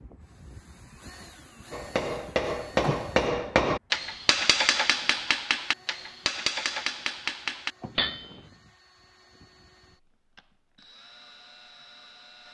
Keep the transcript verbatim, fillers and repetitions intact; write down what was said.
(no speech)